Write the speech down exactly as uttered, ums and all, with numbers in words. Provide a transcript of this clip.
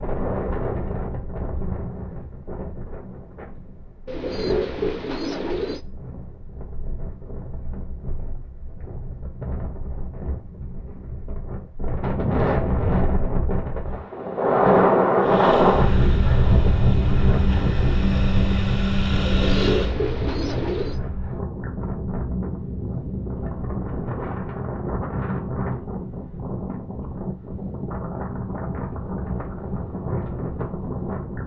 (no speech)